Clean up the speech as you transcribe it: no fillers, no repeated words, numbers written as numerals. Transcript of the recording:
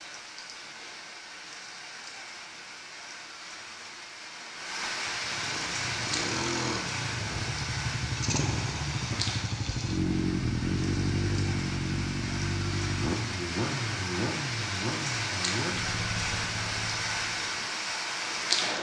(no speech)